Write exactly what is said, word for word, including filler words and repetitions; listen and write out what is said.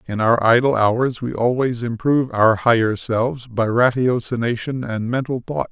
In our idle hours, we always improve our higher selves by ratiocination and mental thought.